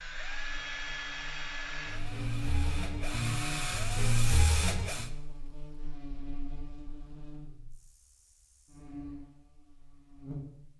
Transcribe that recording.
(no speech)